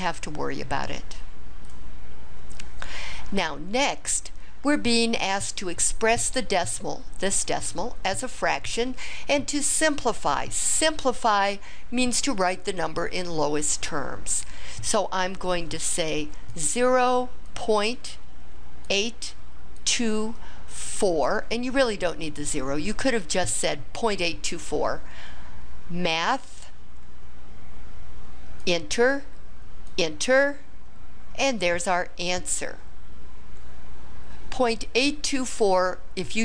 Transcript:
have to worry about it. Now next, we're being asked to express the decimal, this decimal, as a fraction and to simplify. Simplify means to write the number in lowest terms. So I'm going to say 0.824, and you really don't need the 0. You could have just said 0.824. Math, enter, enter, and there's our answer. 0.824, if you